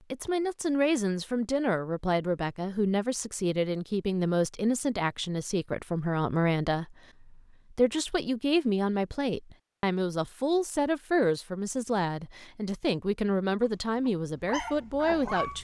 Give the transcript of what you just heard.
"It's my nuts and raisins from dinner," replied Rebecca, who never succeeded in keeping the most innocent action a secret from her Aunt Miranda. "They're just what you gave me on my plate." It was a full set of furs for Mrs. Ladd, and to think we can remember the time he was a barefoot boy without